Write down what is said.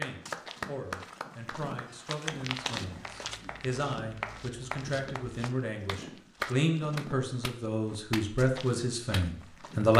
Mortal, and pride struggled in its veins. His eye, which was contracted with inward anguish, gleamed on the persons of those whose breath was his fame, and the